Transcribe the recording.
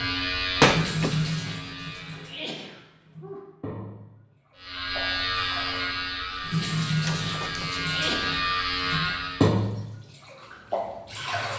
(no speech)